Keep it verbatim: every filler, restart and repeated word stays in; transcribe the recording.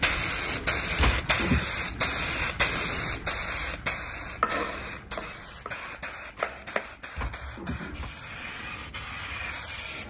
(no speech)